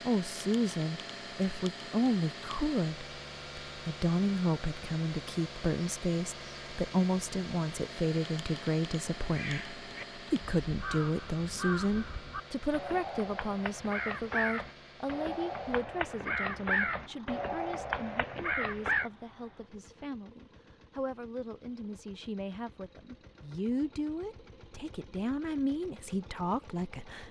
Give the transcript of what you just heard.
Oh, Susan, if we only could. A dawning hope had come into Keith Burton's face, but almost at once it faded into gray disappointment. We couldn't do it, though, Susan. To put a corrective upon this mark of regard, a lady who addresses a gentleman should be earnest in her inquiries of the health of his family, however little intimacy she may have with them. You do it? Take it down, I mean? As he talked like a